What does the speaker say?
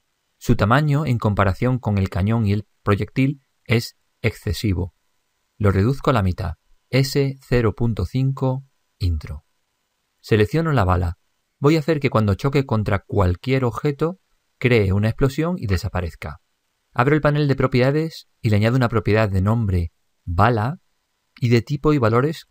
Su tamaño en comparación con el cañón y el proyectil es excesivo. Lo reduzco a la mitad. S0.5 intro. Selecciono la bala. Voy a hacer que cuando choque contra cualquier objeto cree una explosión y desaparezca. Abro el panel de propiedades y le añado una propiedad de nombre bala y de tipo y valores